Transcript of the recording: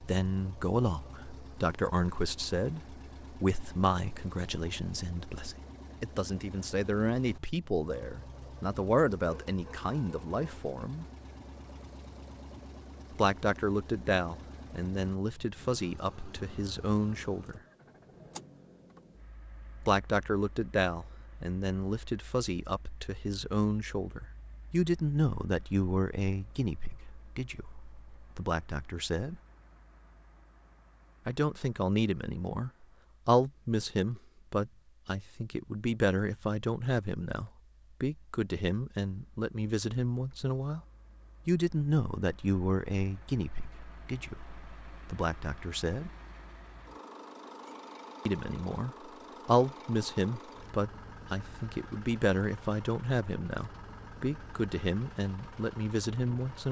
"Then go along," Dr. Arnquist said, "with my congratulations and blessing." It doesn't even say there are any people there. Not a word about any kind of life form. Black Doctor looked at Dal, and then lifted Fuzzy up to his own shoulder. Black Doctor looked at Dal, and then lifted Fuzzy up to his own shoulder. "You didn't know that you were a guinea pig, did you?" the Black Doctor said. "I don't think I'll need him anymore. I'll miss him, but I think it would be better if I don't have him now. Be good to him and let me visit him once in a while." "You didn't know that you were a guinea pig, did you?" the Black Doctor said. "Need him anymore. I'll miss him, but I think it would be better if I don't have him now. Be good to him and let me visit him once in a while."